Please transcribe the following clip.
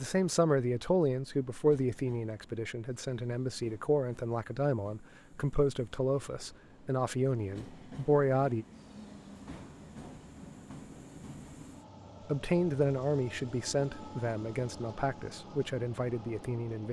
The same summer, the Aetolians, who before the Athenian expedition had sent an embassy to Corinth and Lacedaemon, composed of Telephus, an Ophionian, Boreades, obtained that an army should be sent them against Naupactus, which had invited the Athenian invasion.